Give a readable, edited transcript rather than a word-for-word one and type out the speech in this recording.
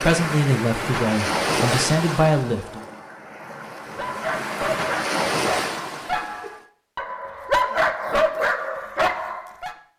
Presently they left the way and descended by a lift.